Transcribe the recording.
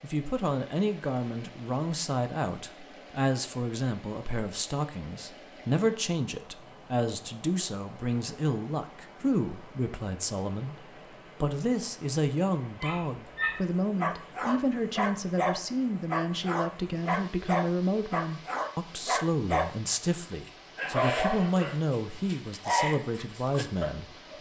If you put on any garment wrong side out, as for example a pair of stockings, never change it, as to do so brings ill luck." "True," replied Solomon, "but this is a young dog." For the moment, even her chance of ever seeing the man she loved again had become a remote one. He walked slowly and stiffly, so that people might know he was the celebrated wise man